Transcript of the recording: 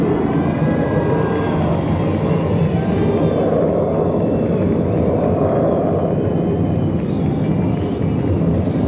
(no speech)